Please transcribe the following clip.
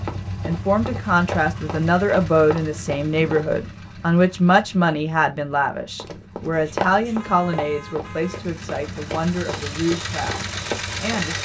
and formed a contrast with another abode in the same neighborhood, on which much money had been lavished, where Italian colonnades were placed to excite the wonder of the rude crowd, and